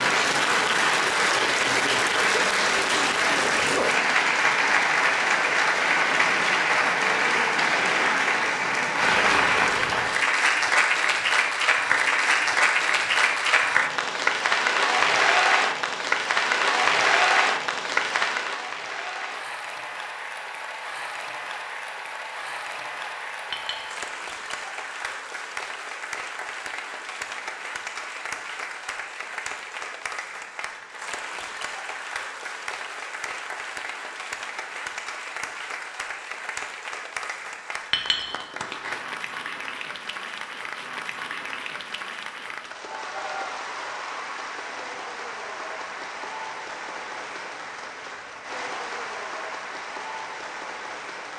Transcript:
(no speech)